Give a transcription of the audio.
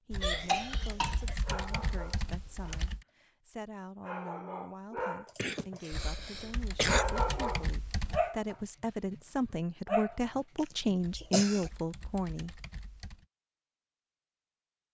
He made many boasts of skill and courage that summer, set out on no more wild hunts, and gave up his own wishes so cheerfully that it was evident something had worked a helpful change in willful Corney.